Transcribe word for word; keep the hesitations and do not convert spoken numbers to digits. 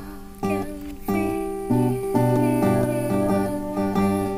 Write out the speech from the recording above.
(no speech)